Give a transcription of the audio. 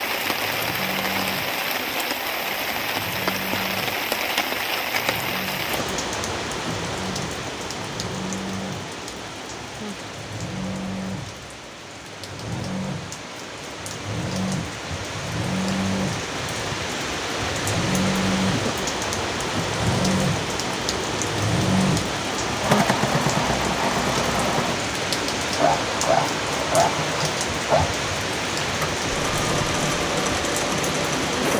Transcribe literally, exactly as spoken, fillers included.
(no speech)